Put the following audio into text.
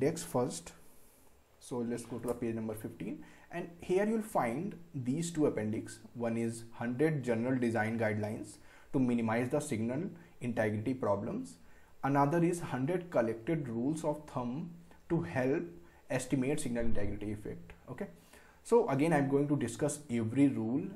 index first. So let's go to the page number 15, and here you'll find these two appendix. One is 100 general design guidelines to minimize the signal integrity problems. Another is 100 collected rules of thumb to help estimate signal integrity effect. Okay, so again I'm going to discuss every rule